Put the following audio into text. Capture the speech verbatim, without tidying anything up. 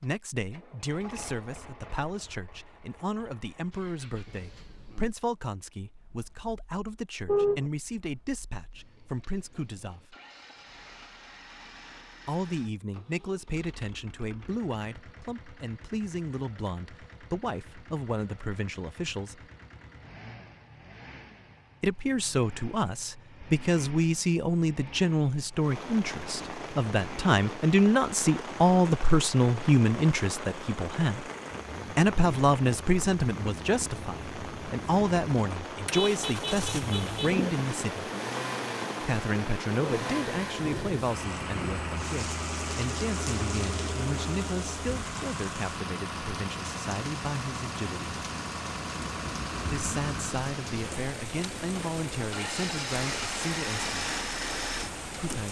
Next day, during the service at the palace church in honor of the emperor's birthday, Prince Volkonsky was called out of the church and received a dispatch from Prince Kutuzov. All the evening, Nicholas paid attention to a blue-eyed, plump, and pleasing little blonde, the wife of one of the provincial officials. It appears so to us because we see only the general historic interest of that time and do not see all the personal human interest that people had. Anna Pavlovna's presentiment was justified, and all that morning a joyously festive mood reigned in the city. Catherine Petronova did actually play valses and repartee, and dancing began, in which Nicholas still further captivated the provincial society by his agility. This sad side of the affair again involuntarily centered round a single incident. Kutai